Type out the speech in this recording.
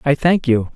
I thank you.